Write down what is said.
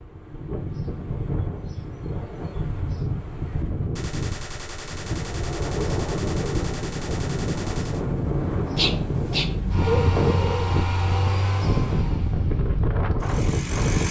(no speech)